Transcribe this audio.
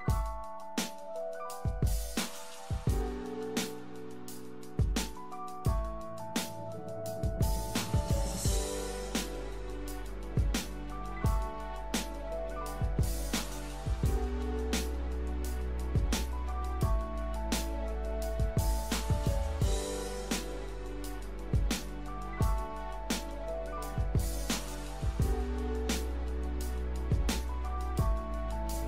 (no speech)